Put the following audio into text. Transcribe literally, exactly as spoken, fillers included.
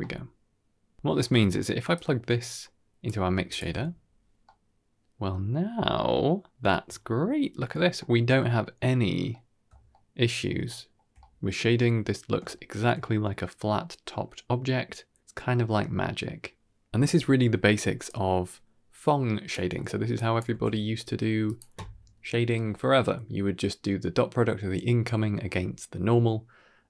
we go. What this means is that if I plug this into our mix shader, well now that's great. Look at this. We don't have any issues with shading. This looks exactly like a flat topped object. It's kind of like magic. And this is really the basics of Phong shading. So this is how everybody used to do shading forever. You would just do the dot product of the incoming against the normal,